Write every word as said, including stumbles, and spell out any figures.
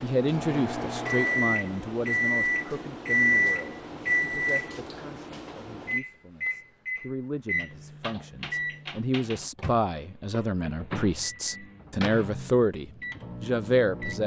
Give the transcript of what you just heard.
He had introduced a straight line into what is the most crooked thing in the world. He possessed the concept of his usefulness, the religion of his functions, and he was a spy, as other men are priests, with an air of authority. Javert possessed